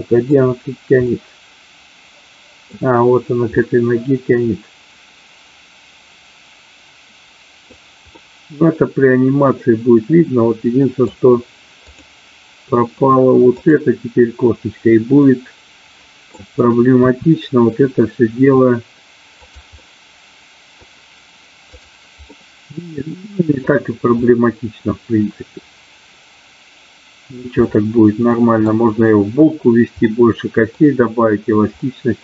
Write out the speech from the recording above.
Где он тут тянет? А, вот она к этой ноге тянет. Это при анимации будет видно. Вот единственное, что пропала вот эта теперь косточка. И будет проблематично вот это все дело. Не так и проблематично, в принципе. Ничего, так будет нормально. Можно и в булку ввести, больше костей добавить, эластичность.